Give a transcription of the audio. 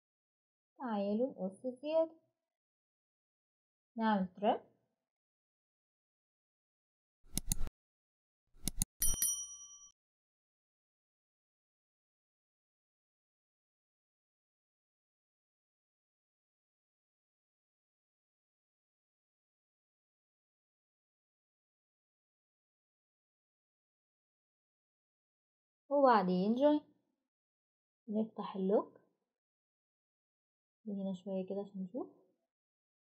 تعالوا نقص زيادة، نعمل تريم، وبعدين جوين. نفتح اللوك هنا شوية كده عشان نشوف.